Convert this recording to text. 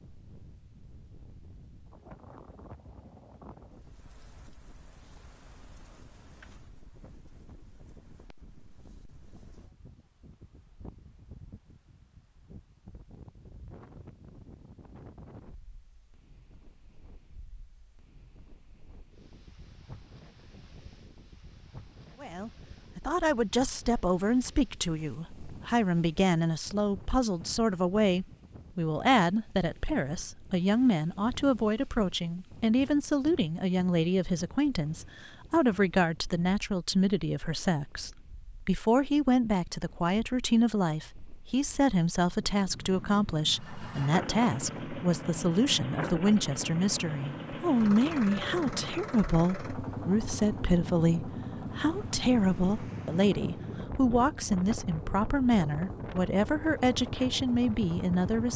"Well, I thought I would just step over and speak to you," Hiram began in a slow, puzzled sort of a way. We will add that at Paris a young man ought to avoid approaching and even saluting a young lady of his acquaintance out of regard to the natural timidity of her sex. Before he went back to the quiet routine of life he set himself a task to accomplish, and that task was the solution of the Winchester mystery. "Oh, Mary, how terrible!" Ruth said pitifully. "How terrible!" A lady who walks in this improper manner, whatever her education may be in other